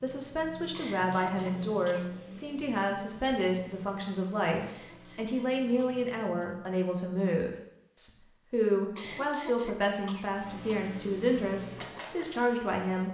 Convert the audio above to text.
The suspense which the rabbi had endured seemed to have suspended the functions of life, and he lay nearly an hour unable to move. Who, while still professing fast adherence to his interests, discharged by him